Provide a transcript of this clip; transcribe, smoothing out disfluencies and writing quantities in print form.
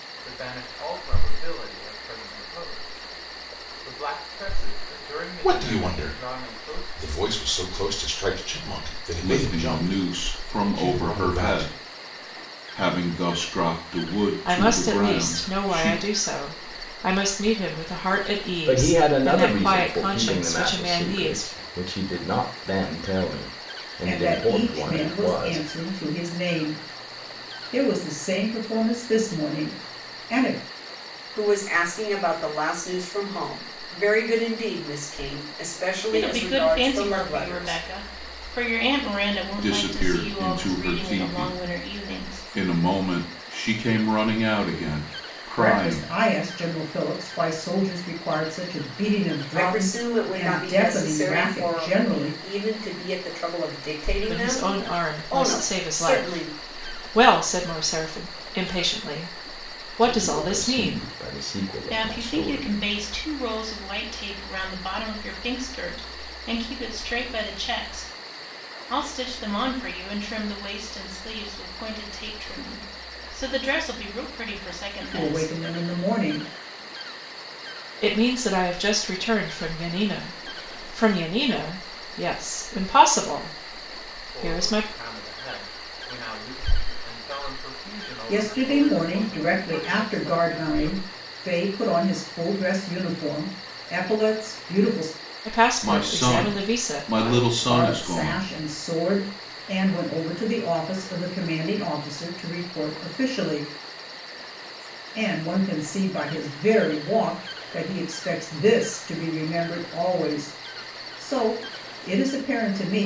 to banish all probability of permanent repose. The black stresses that during the what do you wonder? The voice was so close to Striped Chipmunk that it made him jump. News from over her head. Having thus dropped the wood I must at least know why I do so. I must meet him with a heart at ease, but he had another and that quiet conscience which a man needs, which he did not then tell me, and the important one was answering to his name. It was the same performance this morning. Anna, who was asking about the last news from home. Very good indeed, Miss King, especially as regards the love letters. Rebecca, for your Aunt Miranda won't like to see you all reading in the long winter evenings. In a moment, she came running out again, crying. I asked General Phillips why soldiers required such a beating of drums. I presume it would not be necessary for generally even to be at the trouble of dictating them. But his own arm must save his life. Certainly. Well, said Mor Seraphim, impatiently, what does all this mean? Now, if you think you can base 2 rolls of white tape around the bottom of your pink skirt and keep it straight by the checks, I'll stitch them on for you and trim the waist and sleeves with pointed tape trimming. So the dress will be real pretty for second best. We'll waken them in the morning. It means that I have just returned from Yanina. From Yanina? Yes. Impossible. Here is my... Yesterday morning, directly after guard mounting, Faye put on his full-dress uniform, epaulets, beautiful... My passport, examined the visa. My little son is gone. Sash and sword, and went over to the office of the commanding officer to report officially. And one can see by his very walk that he expects this to be remembered always. So, it is apparent to me